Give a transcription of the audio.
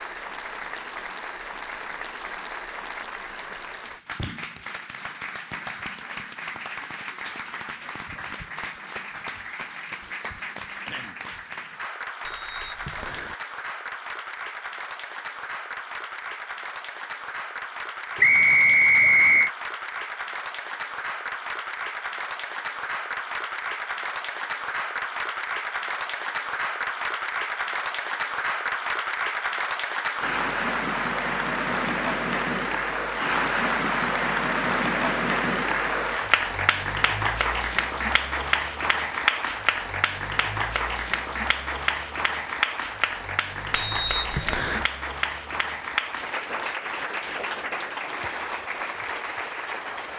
(no speech)